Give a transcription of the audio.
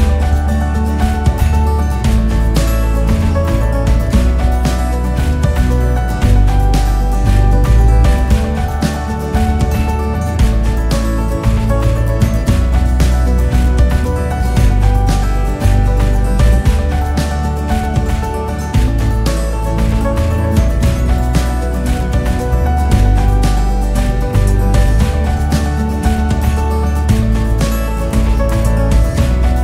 (no speech)